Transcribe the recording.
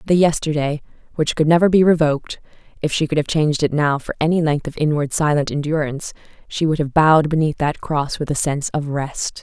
The yesterday, which could never be revoked, if she could have changed it now for any length of inward silent endurance, she would have bowed beneath that cross with a sense of rest.